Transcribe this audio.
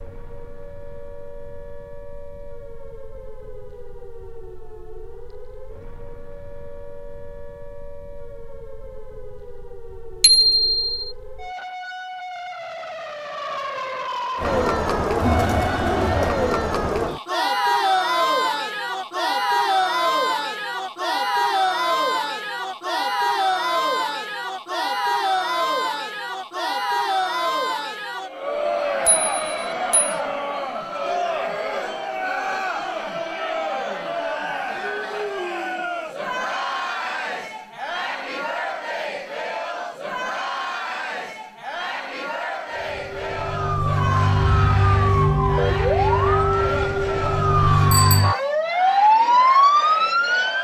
(no speech)